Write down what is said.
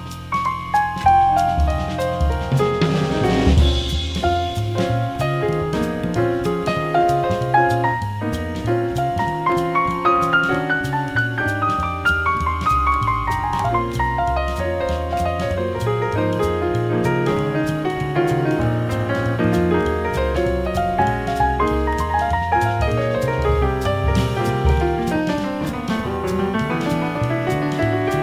(no speech)